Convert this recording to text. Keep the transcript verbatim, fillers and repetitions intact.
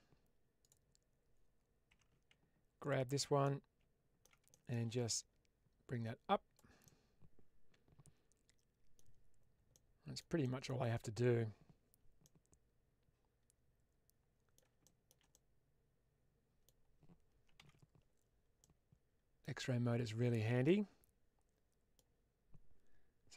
grab this one and just bring that up. That's pretty much all I have to do. X-ray mode is really handy.